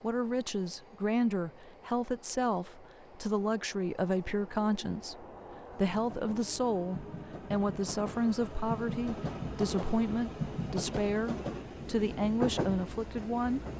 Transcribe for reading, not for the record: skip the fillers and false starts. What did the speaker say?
What are riches, grandeur, health itself, to the luxury of a pure conscience, the health of the soul, and what the sufferings of poverty, disappointment, despair, to the anguish of an afflicted one?